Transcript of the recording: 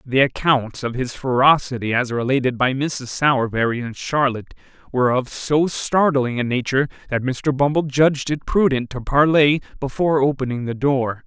The accounts of his ferocity as related by Mrs. Sowerberry and Charlotte were of so startling a nature that Mr. Bumble judged it prudent to parley before opening the door.